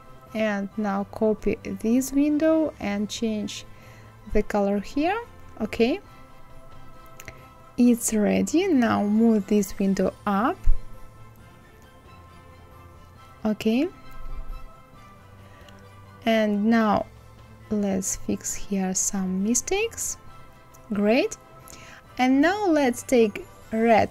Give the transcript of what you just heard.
And now copy this window and change the color here. Okay, it's ready. Now move this window up. Okay, and now let's fix here some mistakes. Great. And now let's take red